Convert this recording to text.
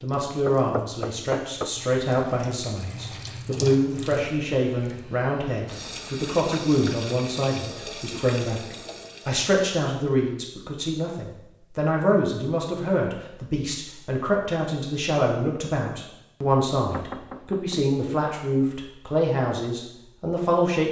The muscular arms lay stretched straight out by his sides. The blue, freshly shaven, round head, with the clotted wound on one side of it, was thrown back. I stretched out of the reeds, but could see nothing. Then I rose, and he must have heard the beast, and crept out into the shallow and looked about. On one side could be seen the flat-roofed clay houses and the funnel-shaped